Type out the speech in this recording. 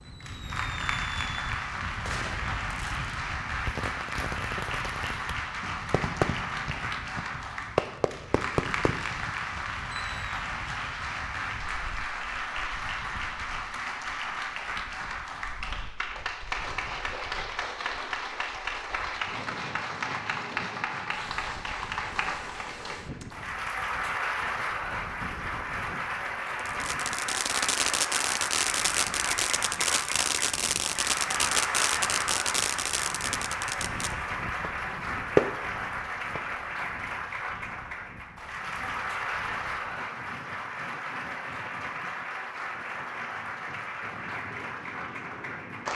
(no speech)